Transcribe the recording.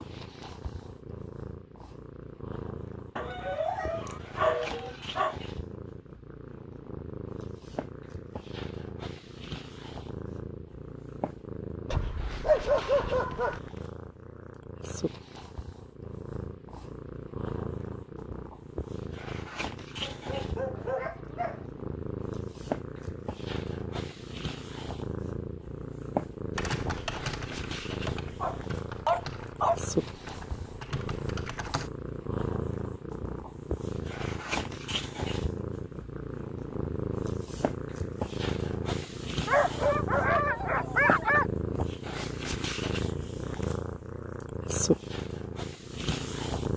So. So. So.